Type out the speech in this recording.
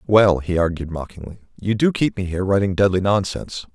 "Well," he argued mockingly, "you do keep me here writing deadly nonsense.